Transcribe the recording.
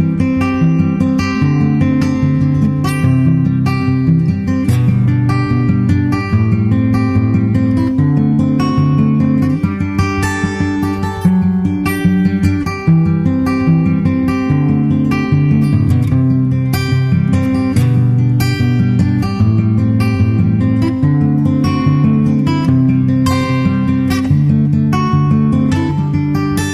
(no speech)